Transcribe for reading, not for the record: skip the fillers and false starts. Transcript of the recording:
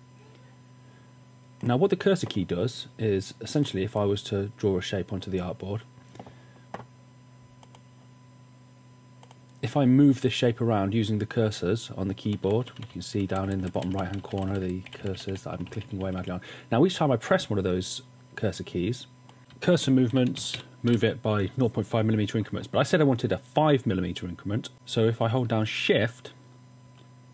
Now what the cursor key does is, essentially, if I was to draw a shape onto the artboard, if I move this shape around using the cursors on the keyboard, you can see down in the bottom right hand corner the cursors that I'm clicking away madly on. Now each time I press one of those cursor keys, cursor movements move it by 0.5mm increments, but I said I wanted a 5mm increment, so if I hold down Shift